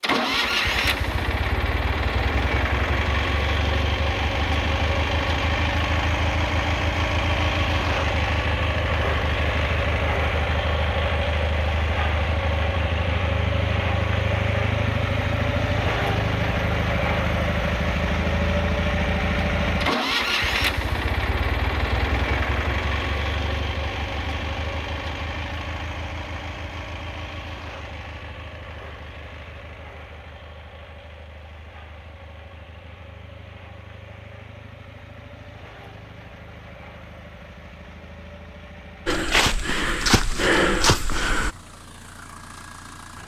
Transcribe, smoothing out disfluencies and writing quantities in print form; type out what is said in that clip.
(no speech)